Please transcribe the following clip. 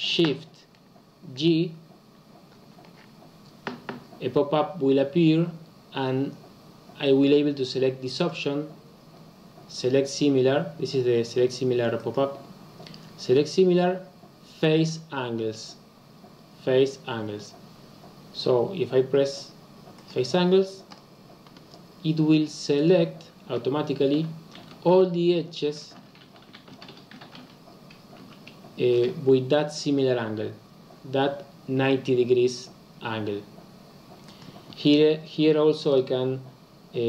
Shift G, a pop-up will appear and I will be able to select this option, select similar. This is the select similar pop-up. Select similar face angles. Face angles. So if I press face angles, it will select automatically all the edges with that similar angle, that 90 degrees angle. Here also I can